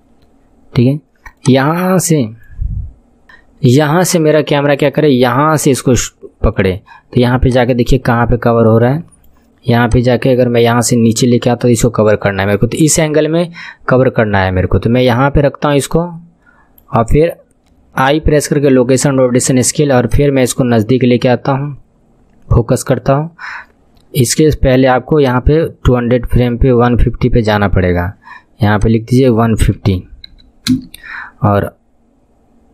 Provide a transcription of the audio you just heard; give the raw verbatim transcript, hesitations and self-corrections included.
ठीक है। यहाँ से यहाँ से मेरा कैमरा क्या करे, यहाँ से इसको पकड़े, तो यहाँ पे जाके देखिए कहाँ पे कवर हो रहा है। यहाँ पे जाके अगर मैं यहाँ से नीचे लेके आता तो इसको कवर करना है मेरे को, तो इस एंगल में कवर करना है मेरे को, तो मैं यहाँ पे रखता हूँ इसको और फिर आई प्रेस करके लोकेशन रोटेशन स्केल, और फिर मैं इसको नज़दीक लेके आता हूँ, फोकस करता हूँ। इसके पहले आपको यहाँ पे दो सौ फ्रेम पे एक सौ पचास पे जाना पड़ेगा। यहाँ पे लिख दीजिए एक सौ पचास और